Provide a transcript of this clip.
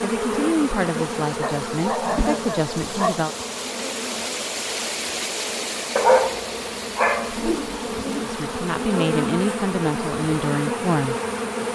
As a continuing part of this life adjustment, sex adjustment can develop. Adjustment cannot be made in any fundamental and enduring form.